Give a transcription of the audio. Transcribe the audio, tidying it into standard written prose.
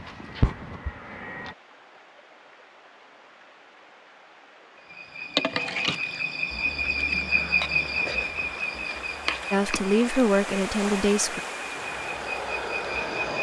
Asked to leave her work and attend a day school.